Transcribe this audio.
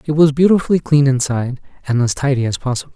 It was beautifully clean inside and as tidy as possible.